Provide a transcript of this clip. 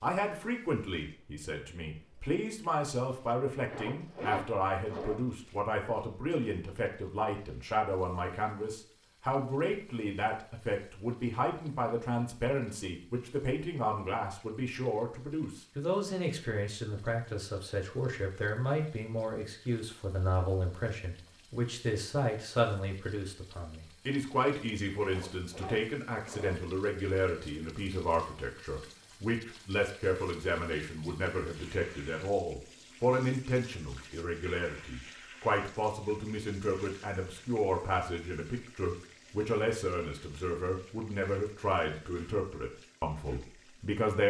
I had frequently, he said to me, pleased myself by reflecting, after I had produced what I thought a brilliant effect of light and shadow on my canvas, how greatly that effect would be heightened by the transparency which the painting on glass would be sure to produce. To those inexperienced in the practice of such worship, there might be more excuse for the novel impression which this sight suddenly produced upon me. It is quite easy, for instance, to take an accidental irregularity in a piece of architecture, which less careful examination would never have detected at all, for an intentional irregularity, quite possible to misinterpret an obscure passage in a picture which a less earnest observer would never have tried to interpret, harmful, because they